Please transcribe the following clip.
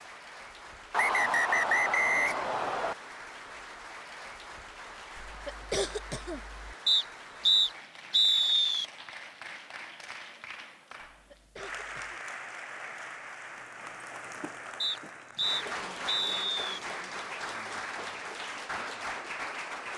(no speech)